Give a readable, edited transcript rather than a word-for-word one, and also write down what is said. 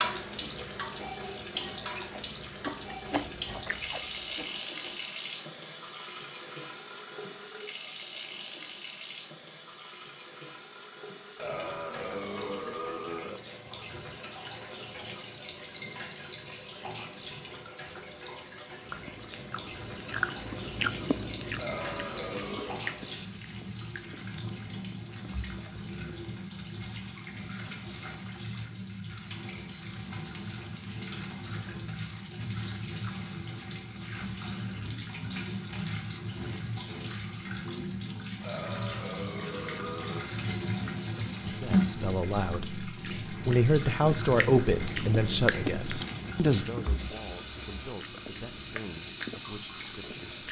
Max fell aloud when he heard the house door open and then shut again. It seemed as though those walls were built of the best stone of which the scriptures speak.